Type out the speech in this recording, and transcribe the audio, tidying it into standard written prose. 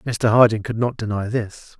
Mr. Harding could not deny this.